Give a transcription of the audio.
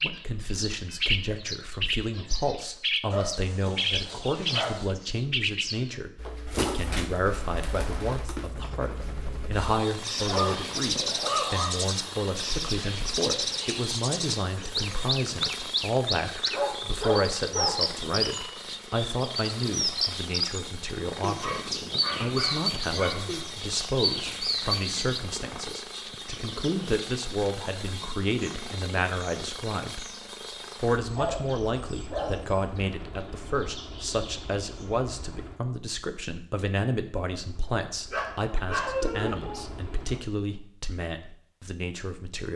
What can physicians conjecture from feeling a pulse unless they know that according as the blood changes its nature, it can be rarefied by the warmth of the heart in a higher or lower degree, and more or less quickly than before? It was my design to comprise in all that before I set myself to write it. I thought I knew of the nature of material objects. I was not, however, disposed, from these circumstances, to conclude that this world had been created in the manner I described, for it is much more likely that God made it at the first such as it was to be. From the description of inanimate bodies and plants, I passed to animals, and particularly to man, of the nature of material